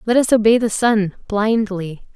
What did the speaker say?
Let us obey the sun blindly.